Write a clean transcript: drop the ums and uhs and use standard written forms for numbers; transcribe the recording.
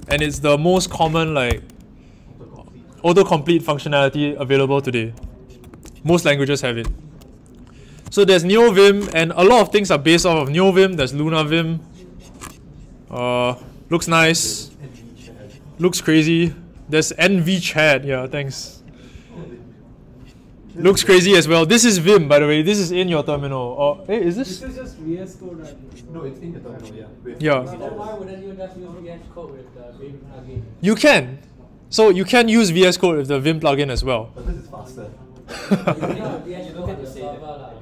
and it's the most common like autocomplete functionality available today. Most languages have it. So there's NeoVim, and a lot of things are based off of NeoVim. There's LunaVim. Looks nice. Looks crazy. There's NVChat. Yeah, thanks. Looks crazy as well. This is Vim, by the way. This is in your terminal. Hey, is this? This is just VS Code. No, it's in the terminal. Yeah. Yeah. So why wouldn't you just use VS Code with the Vim plugin? You can. So you can use VS Code with the Vim plugin as well. But this is faster.